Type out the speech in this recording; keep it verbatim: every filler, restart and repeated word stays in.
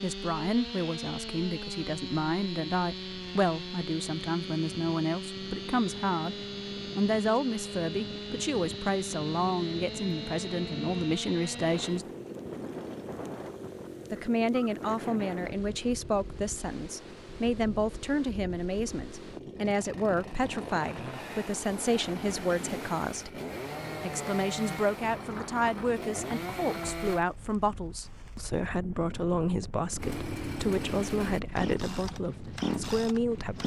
There's Brian, we always ask him because he doesn't mind, and I, well, I do sometimes when there's no one else, but it comes hard. And there's old Miss Furby, but she always prays so long and gets in the president and all the missionary stations. The commanding and awful manner in which he spoke this sentence made them both turn to him in amazement, and as it were, petrified with the sensation his words had caused. Exclamations broke out from the tired workers, and corks flew out from bottles. Sir had brought along his basket, to which Ozma had added a bottle of square meal tablet.